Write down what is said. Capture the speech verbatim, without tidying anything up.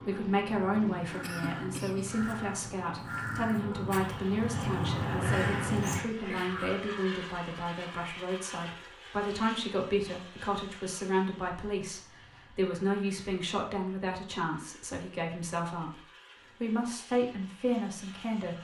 We could make our own way from there, and so we sent off our scout, telling him to ride to the nearest township and say he'd seen a trooper lying badly wounded by the by the brush roadside. By the time she got better, the cottage was surrounded by police. There was no use being shot down without a chance, so he gave himself up. We must state in fairness and candour